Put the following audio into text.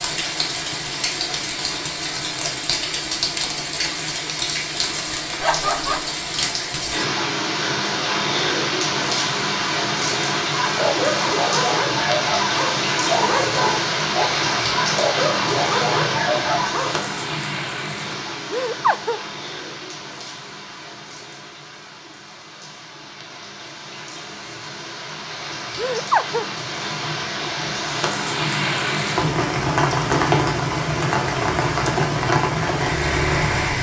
(no speech)